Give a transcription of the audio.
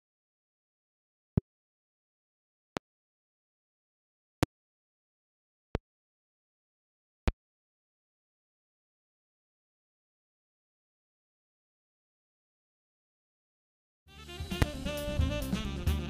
(no speech)